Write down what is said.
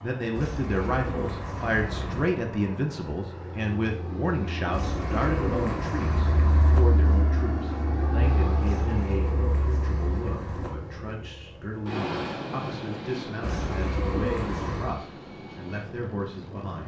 Then they lifted their rifles, fired straight at the Invincibles, and with warning shouts darted among the trees toward their own troops. Langdon gave him a reproachable look, but trudged sturdily on. Officers dismounted as the way was rough and left their horses behind.